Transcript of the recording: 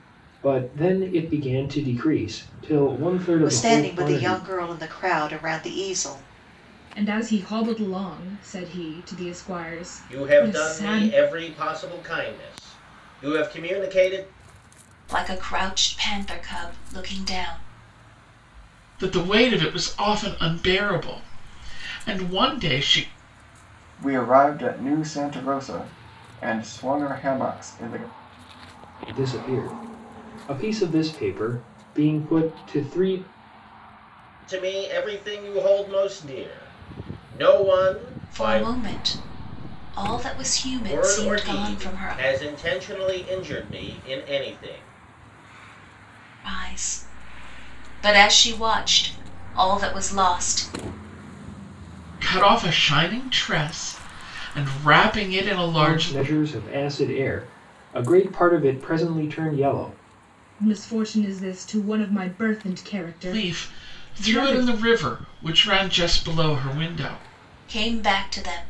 But then it began to decrease, till 1/3 of was standing with a young girl in the crowd around the easel. And as he hobbled along, said he to the esquires, "You have done me every possible kindness. You have communicated..." Like a crouched panther cub looking down. But the weight of it was often unbearable. And one day we arrived at New Santa Rosa and swung our hammocks in the... It disappeared. A piece of this paper being put to 3... To me, everything you hold most dear. No one... For a moment, all that was human seemed gone from her. Has intentionally injured me in anything. Eyes. But as she watched, all that was lost. Cut off a shining tress, and wrapping it in a large... measures of acid air. A great part of it presently turned yellow. Misfortune is this to one of my birth and character. Leaf threw it in the river, which ran just below her window. Came back to them,